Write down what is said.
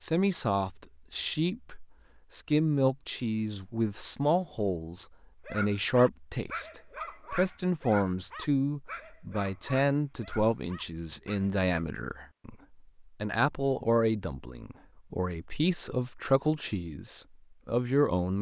semi-soft sheep skim milk cheese with small holes and a sharp taste. Preston forms 2 by 10 to 12 inches in diameter. An apple or a dumpling, or a piece of truckle cheese of your own